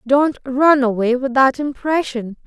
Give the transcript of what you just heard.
Don't run away with that impression.